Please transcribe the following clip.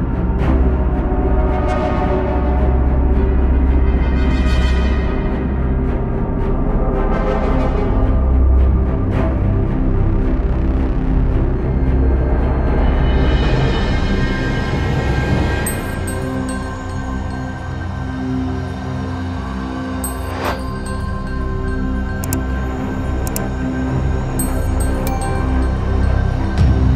(no speech)